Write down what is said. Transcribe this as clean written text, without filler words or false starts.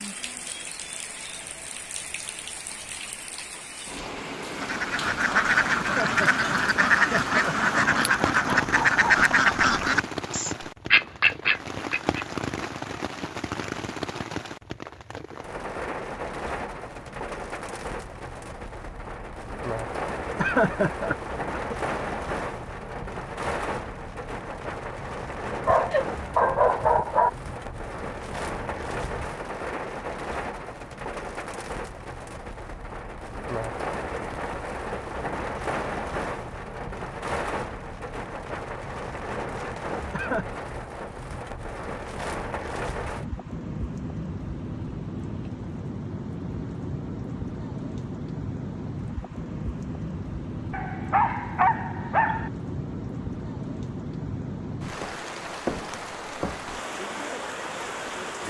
(no speech)